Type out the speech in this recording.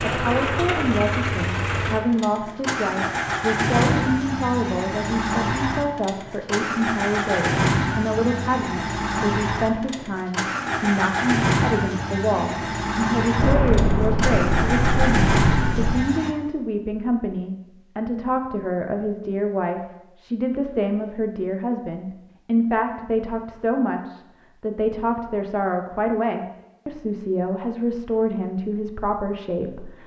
But powerful and well-prepared, having lost his wife, was so inconsolable that he shut himself up for 8 entire days in a little cabinet, where he spent his time in knocking his head against the wall, until the courtiers were afraid to disturb him. The king began to weep in company, and to talk to her of his dear wife. She did the same of her dear husband. In fact, they talked so much that they talked their sorrow quite away. Soussio has restored him to his proper shape.